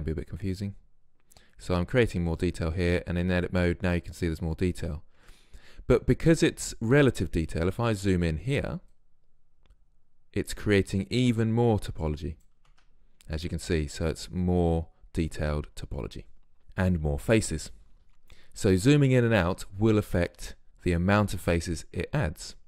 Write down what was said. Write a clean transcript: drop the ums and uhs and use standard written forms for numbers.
be a bit confusing. So I'm creating more detail here, and in edit mode now you can see there's more detail. But because it's relative detail, if I zoom in here, it's creating even more topology, as you can see. So it's more detailed topology and more faces. So zooming in and out will affect the amount of faces it adds.